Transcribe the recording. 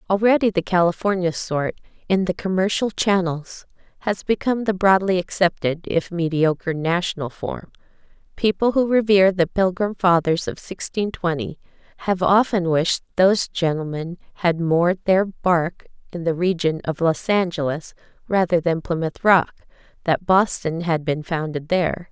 Already the California sort, in the commercial channels, has become the broadly accepted, if mediocre, national form. People who revere the Pilgrim Fathers of 1620 have often wished those gentlemen had moored their bark in the region of Los Angeles rather than Plymouth Rock, that Boston had been founded there.